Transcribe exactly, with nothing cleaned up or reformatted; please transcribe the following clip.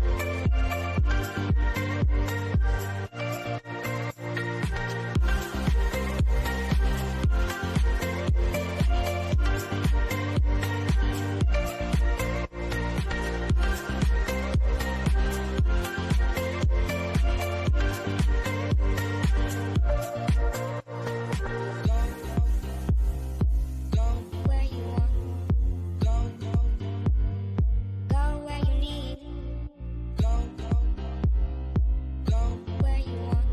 (no speech)